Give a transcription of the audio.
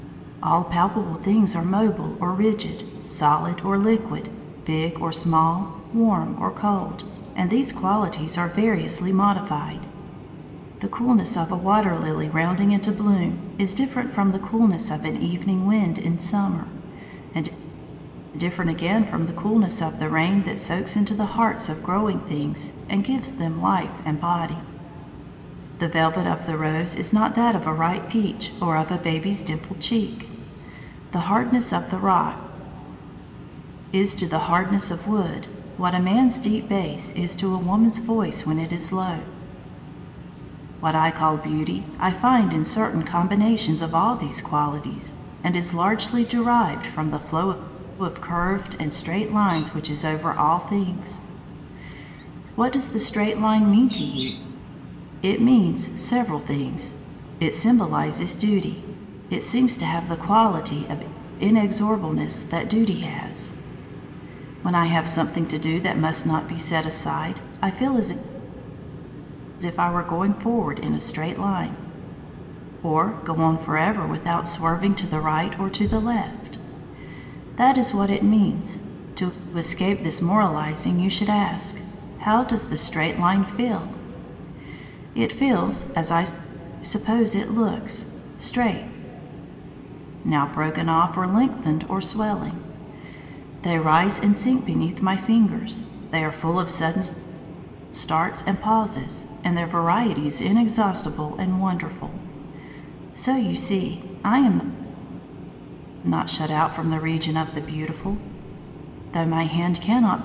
All palpable things are mobile or rigid, solid or liquid, big or small, warm or cold, and these qualities are variously modified. The coolness of a water lily rounding into bloom is different from the coolness of an evening wind in summer, and different again from the coolness of the rain that soaks into the hearts of growing things and gives them life and body. The velvet of the rose is not that of a ripe peach or of a baby's dimpled cheek. The hardness of the rock is to the hardness of wood what a man's deep bass is to a woman's voice when it is low. What I call beauty I find in certain combinations of all these qualities, and is largely derived from the flow of curved and straight lines which is over all things. What does the straight line mean to you? It means several things. It symbolizes duty. It seems to have the quality of inexorableness that duty has. When I have something to do that must not be set aside, I feel as if I were going forward in a straight line, or go on forever without swerving to the right or to the left. That is what it means. To escape this moralizing, you should ask, how does the straight line feel? It feels, as I suppose it looks, straight, now broken off or lengthened or swelling. They rise and sink beneath my fingers. They are full of sudden starts and pauses, and their variety is inexhaustible and wonderful. So you see, I am not shut out from the region of the beautiful, though my hand cannot